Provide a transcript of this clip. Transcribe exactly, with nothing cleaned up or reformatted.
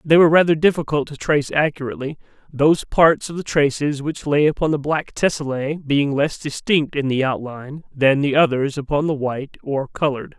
They were rather difficult to trace accurately, those parts of the traces which lay upon the black tessellae being less distinct in the outline than the others upon the white or colored.